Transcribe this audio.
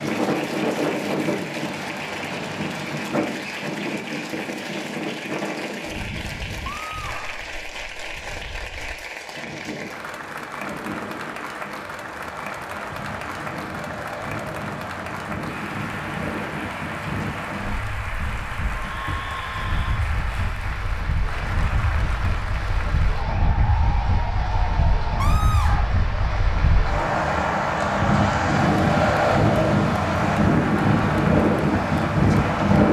(no speech)